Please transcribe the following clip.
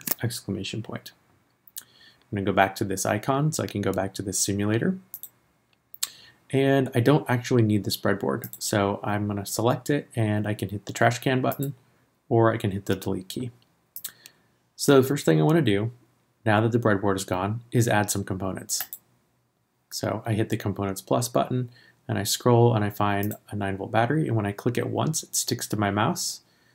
exclamation point. I'm going to go back to this icon so I can go back to this simulator. And I don't actually need this breadboard, so I'm going to select it and I can hit the trash can button or I can hit the delete key. So the first thing I want to do, now that the breadboard is gone, is add some components. So I hit the Components Plus button and I scroll and I find a 9-volt battery, and when I click it once it sticks to my mouse.